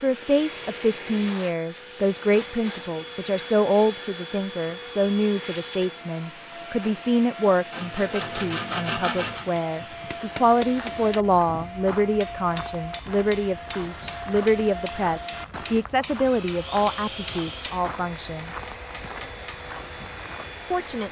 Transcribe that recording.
For a space of 15 years, those great principles which are so old for the thinker, so new for the statesman, could be seen at work in perfect peace on a public square. Equality before the law, liberty of conscience, liberty of speech, liberty of the press, the accessibility of all aptitudes to all functions. Fortunately,